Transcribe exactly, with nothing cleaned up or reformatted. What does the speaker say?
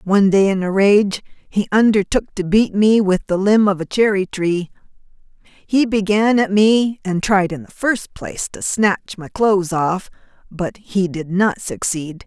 One day in a rage, he undertook to beat me with the limb of a cherry tree. He began at me and tried in the first place to snatch my clothes off, but he did not succeed.